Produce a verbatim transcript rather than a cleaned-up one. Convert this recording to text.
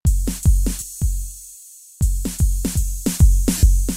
(no speech)